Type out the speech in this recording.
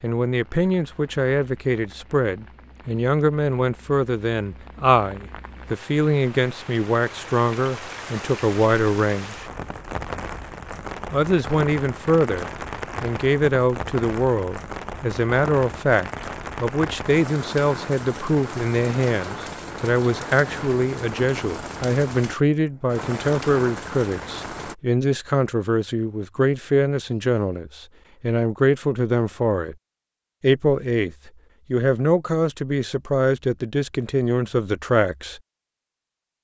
And when the opinions which I advocated spread, and younger men went further than I, the feeling against me waxed stronger and took a wider range. Others went even further, and gave it out to the world as a matter of fact, of which they themselves had the proof in their hands, that I was actually a Jesuit. I have been treated by contemporary critics in this controversy with great fairness and gentleness, and I am grateful to them for it. April 8th. You have no cause to be surprised at the discontinuance of the tracts.